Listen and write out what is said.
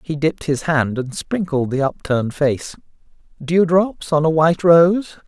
He dipped his hand and sprinkled the upturned face. "Dewdrops on a white rose?"